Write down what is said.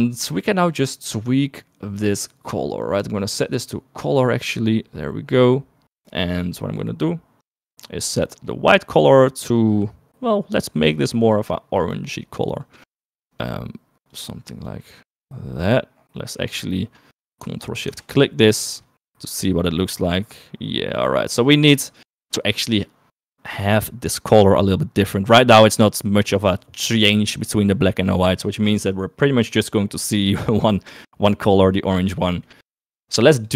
So we can now just tweak this color, right? I'm going to set this to color actually. There we go. And what I'm going to do is set the white color to, well, let's make this more of an orangey color. Something like that. Let's actually Ctrl-Shift-click this to see what it looks like. Yeah, all right. So we need to actually have this color a little bit different. Right now, it's not much of a change between the black and the white, which means that we're pretty much just going to see one color, the orange one. So let's